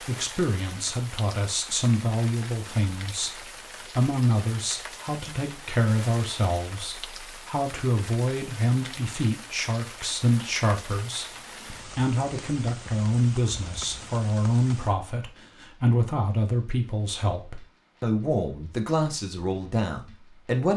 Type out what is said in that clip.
Experience had taught us some valuable things, among others, how to take care of ourselves, how to avoid and defeat sharks and sharpers, and how to conduct our own business for our own profit and without other people's help. So warm, the glasses are all down, and when